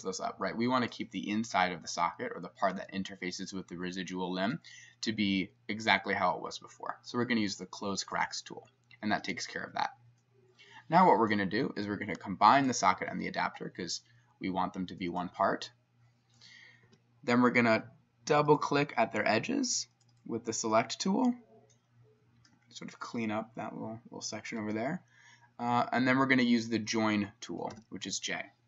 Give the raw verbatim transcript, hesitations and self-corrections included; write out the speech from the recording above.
this up, right? We want to keep the inside of the socket, or the part that interfaces with the residual limb, to be exactly how it was before. So we're going to use the close cracks tool, and that takes care of that. Now what we're going to do is we're going to combine the socket and the adapter because we want them to be one part. Then we're going to double click at their edges with the select tool, sort of clean up that little, little section over there. Uh, and then we're going to use the join tool, which is J.